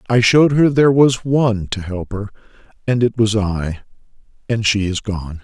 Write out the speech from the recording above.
I showed her there was one to help her, and it was I, and she is gone.